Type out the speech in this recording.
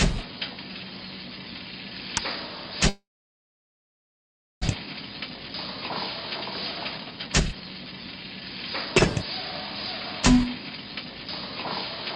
(no speech)